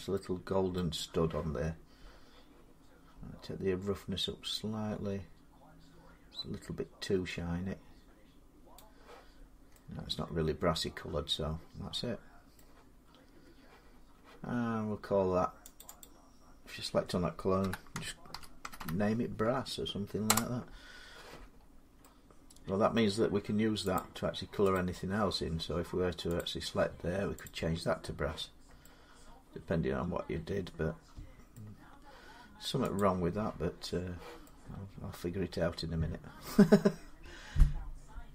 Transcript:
a little golden stud on there. I'll take the roughness up slightly. It's a little bit too shiny. No, it's not really brassy coloured, so that's it. And we'll call that, if you select on that colour, just name it brass or something like that. Well, that means that we can use that to actually colour anything else in, so if we were to actually select there, we could change that to brass, depending on what you did, but something wrong with that, but I'll figure it out in a minute.